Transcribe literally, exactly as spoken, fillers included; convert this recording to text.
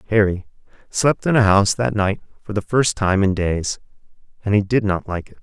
Harry slept in a house that night for the first time in days, and he did not like it.